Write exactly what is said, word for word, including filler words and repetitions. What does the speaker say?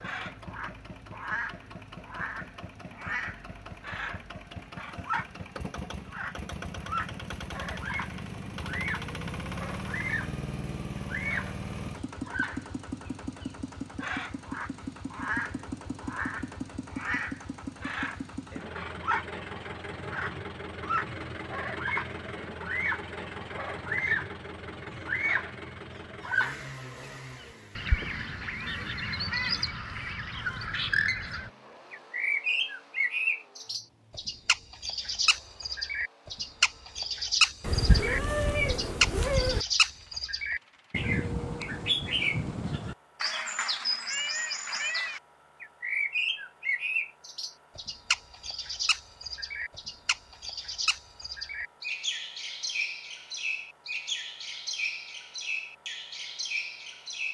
(no speech)